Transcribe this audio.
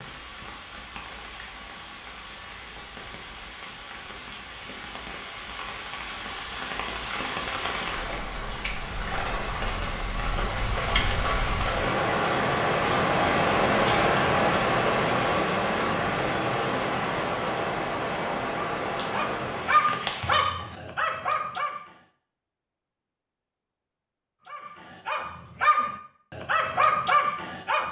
(no speech)